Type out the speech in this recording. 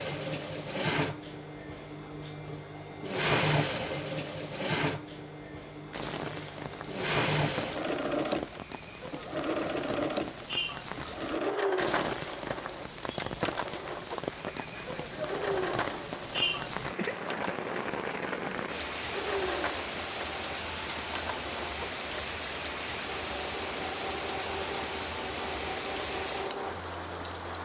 (no speech)